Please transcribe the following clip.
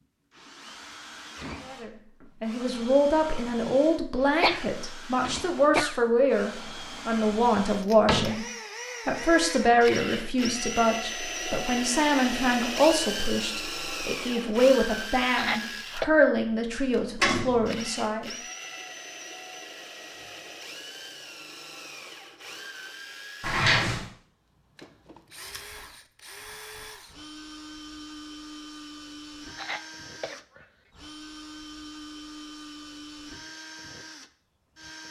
And he was rolled up in an old blanket, much the worse for wear, and the want of washing. At first the barrier refused to budge, but when Sam and Frank also pushed, it gave way with a bang, hurling the trio to the floor inside.